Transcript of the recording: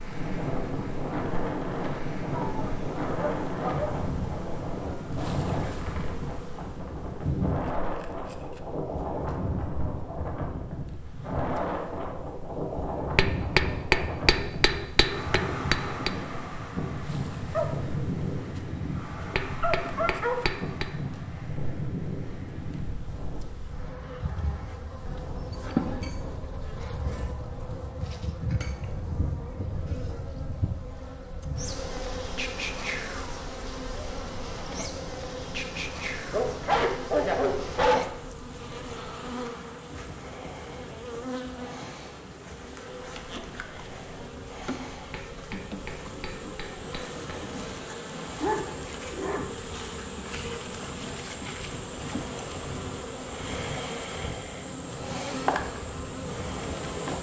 (no speech)